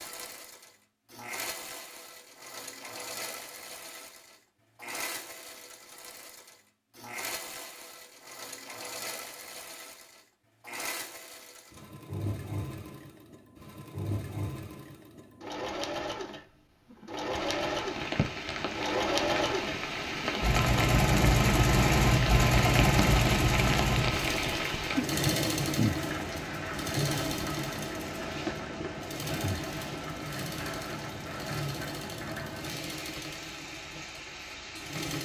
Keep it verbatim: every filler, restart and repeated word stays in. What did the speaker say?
(no speech)